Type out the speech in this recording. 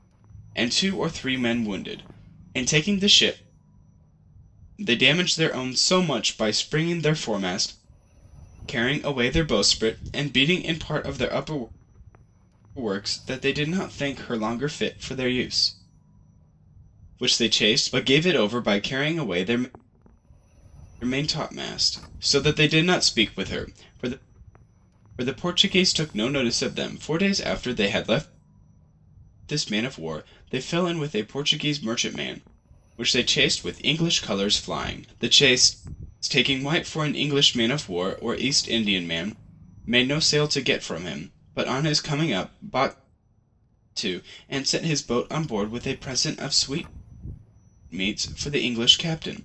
and 2 or 3 men wounded. In taking the ship, they damaged their own so much by springing their foremast, carrying away their bowsprit, and beating in part of their upper works, that they did not think her longer fit for their use, which they chased, but gave it over by carrying away their main topmast, so that they did not speak with her, for the Portuguese took no notice of them. 4 days after they had left this man of war, they fell in with a Portuguese merchantman, which they chased with English colours flying. The chase, taking white for an English man of war or East Indian man, made no sail to get from him, but on his coming up, bought to, and sent his boat on board with a present of sweetmeats for the English captain.